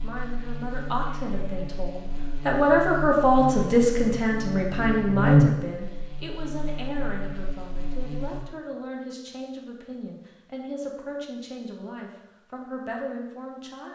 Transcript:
Her mother ought to have been told that whatever her faults of discontent and repining might have been, it was an error in her father to have left her to learn his change of opinion and his approaching change of life from her better informed child.